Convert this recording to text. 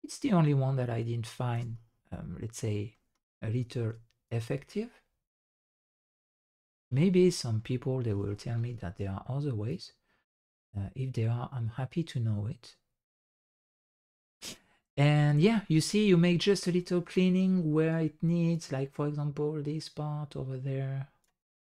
It's the only one that I didn't find, let's say, a little effective. Maybe some people, they will tell me that there are other ways. If there are, I'm happy to know it. And yeah, you see, you make just a little cleaning where it needs, like for example, this part over there.